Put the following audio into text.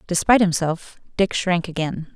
Despite himself, Dick shrank again.